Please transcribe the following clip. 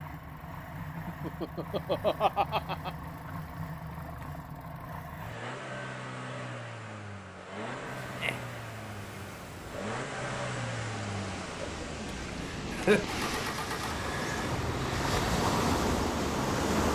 (no speech)